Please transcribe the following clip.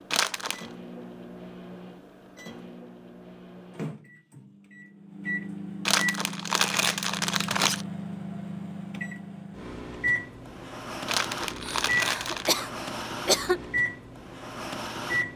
(no speech)